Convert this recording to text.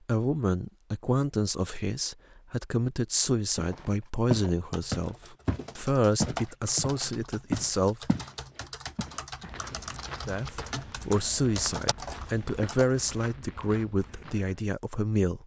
A woman acquaintance of his had committed suicide by poisoning herself. First, it associated itself death or suicide, and to a very slight degree with the idea of a meal.